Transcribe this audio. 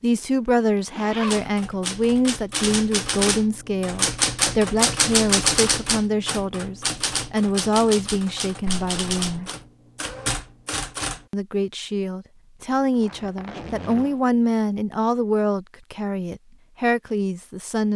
These two brothers had on their ankles wings that gleamed with golden scales. Their black hair was thick upon their shoulders, and was always being shaken by the wind. The great shield, telling each other that only one man in all the world could carry it, Heracles, the son